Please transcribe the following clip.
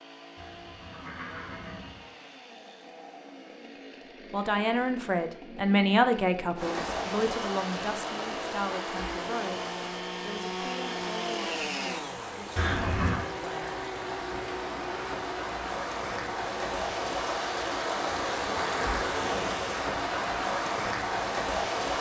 While Diana and Fred and many other gay couples loitered along the dusty, starlit country road, there was a feeling overwhelming which did not want to go away.